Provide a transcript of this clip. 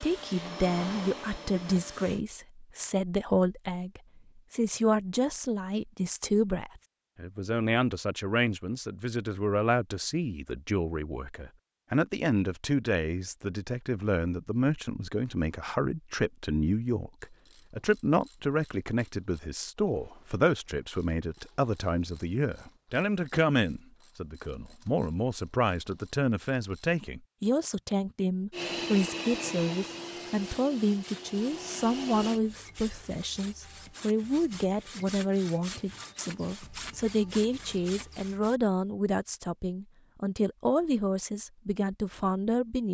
"Take it then, you utter disgrace," said the old hag, "since you are just like these two brats." It was only under such arrangements that visitors were allowed to see the jewellery worker; and at the end of 2 days the detective learned that the merchant was going to make a hurried trip to New York, a trip not directly connected with his store, for those trips were made at other times of the year. "Tell him to come in," said the Colonel, more and more surprised at the turn affairs were taking. He also thanked him for his good service, and told him to choose some one of his possessions, for he would get whatever he wanted possible. So they gave chase and rode on without stopping, until all the horses began to founder beneath